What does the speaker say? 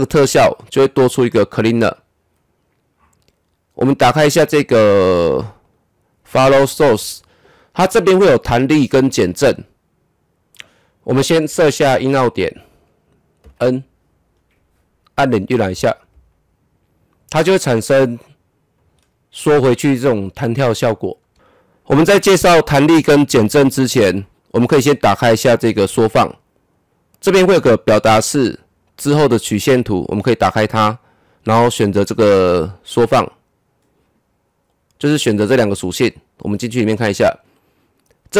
特效就会多出一个 cleaner。我们打开一下这个 follow source， 它这边会有弹力跟减震。我们先设下音奥点 N， 按钮来一下，它就会产生缩回去这种弹跳效果。我们在介绍弹力跟减震之前，我们可以先打开一下这个缩放，这边会有个表达式之后的曲线图，我们可以打开它，然后选择这个缩放，就是选择这两个属性。我们进去里面看一下，这